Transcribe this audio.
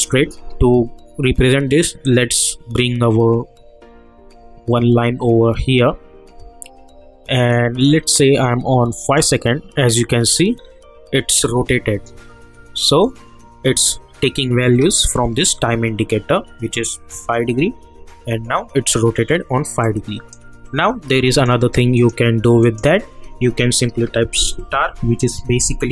straight. To represent this, let's bring our one line over here, and let's say I'm on 5 seconds. As you can see, it's rotated, so it's taking values from this time indicator, which is 5 degree, and now it's rotated on 5 degree. Now there is another thing you can do with that. You can simply type star, which is basically